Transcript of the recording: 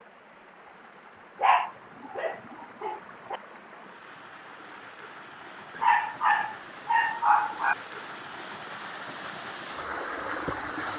(no speech)